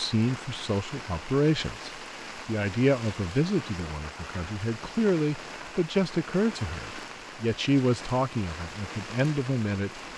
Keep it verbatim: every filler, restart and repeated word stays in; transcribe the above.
scene for social operations. The idea of a visit to the wonderful country had clearly but just occurred to her, yet she was talking of it with the end of a minute